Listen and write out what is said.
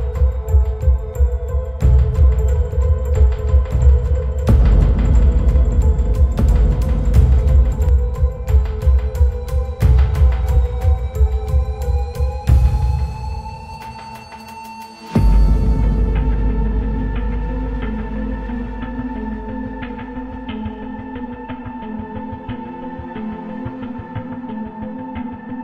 (no speech)